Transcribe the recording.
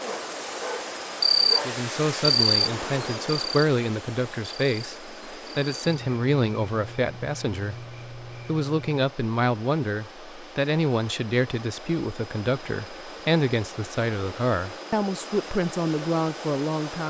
given so suddenly and planted so squarely in the conductor's face that it sent him reeling over a fat passenger, who was looking up in mild wonder that anyone should dare to dispute with the conductor and against the side of the car. Camel's footprints on the ground for a long time.